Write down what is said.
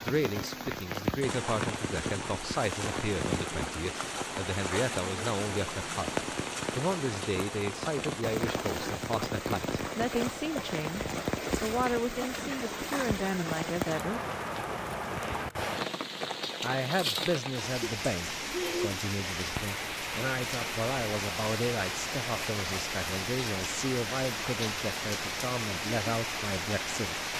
Railings fitting the greater part of the deck and top sizes appeared on the 20th, but the Henrietta was now only at half. On this day they sighted the Irish coast and passed at night. Nothing seemed changed. The water within seemed as pure and diamond-like as ever. I had business at the bank, continued the Viscount, and I thought while I was about it I'd step up to Mrs. Scotland and see if I couldn't get her to come and let out my black silk.